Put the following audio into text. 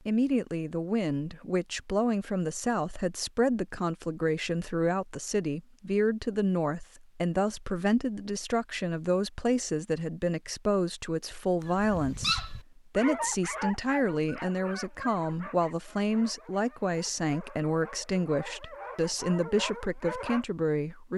Immediately the wind, which, blowing from the south, had spread the conflagration throughout the city, veered to the north, and thus prevented the destruction of those places that had been exposed to its full violence. Then it ceased entirely, and there was a calm, while the flames likewise sank and were extinguished. This in the bishopric of Canterbury,